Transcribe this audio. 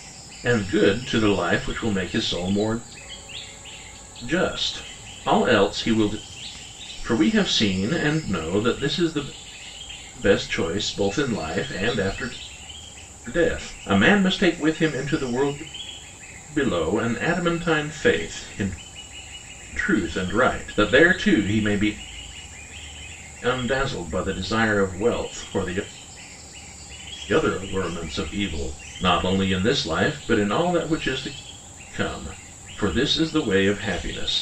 and good to the life which will make his soul more just. All else he will do. For we have seen and know that this is the best choice both in life and after death. A man must take with him into the world below an adamantine faith in truth and right, that there too he may be undazzled by the desire of wealth or the other allurements of evil, not only in this life, but in all that which is to come. For this is the way of happiness.